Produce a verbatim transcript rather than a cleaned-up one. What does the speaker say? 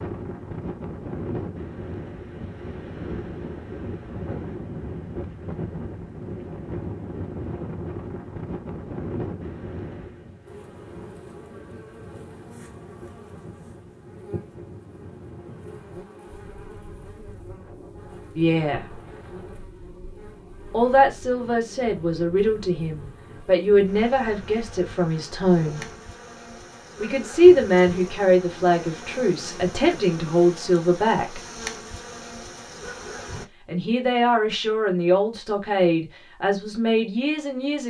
Yeah. All that Silver said was a riddle to him, but you would never have guessed it from his tone. We could see the man who carried the flag of truce attempting to hold Silver back. And here they are ashore in the old stockade, as was made years and years